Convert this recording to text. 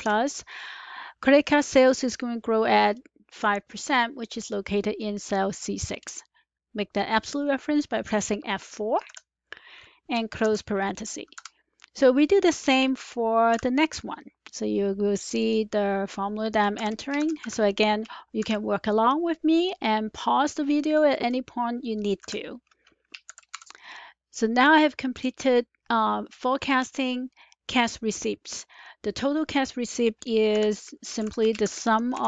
plus. Credit card sales is going to grow at 5%, which is located in cell C6. Make that absolute reference by pressing F4 and close parenthesis. So we do the same for the next one. So you will see the formula that I'm entering. So again, you can work along with me and pause the video at any point you need to. So now I have completed forecasting cash receipts. The total cash receipt is simply the sum